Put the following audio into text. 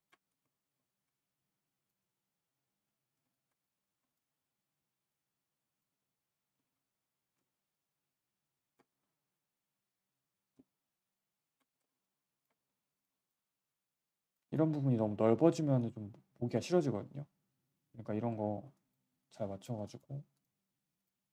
이런 부분이 너무 넓어지면 좀 보기가 싫어지거든요. 그러니까 이런 거 잘 맞춰가지고